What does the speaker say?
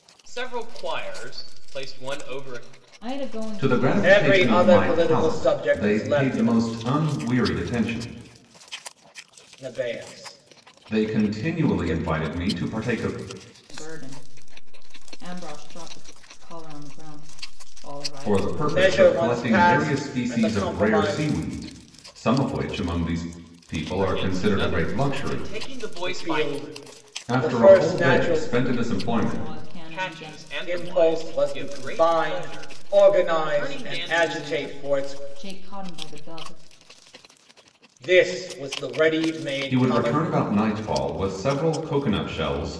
Several choirs placed one over to the every other political subject they paid the most unwearied attention. Nebaeus. They continually invited me to partake of burden. Ambrosch dropped the collar on the ground. All right. For the purpose of collecting various species of rare seaweed, some of which among these people are considered a great luxury. Taking the voice after a whole day spent in this employment, impulse was to combine, organize, and agitate for its. Jake caught him by the belt. This was the ready-made. He would return about nightfall with several coconut shells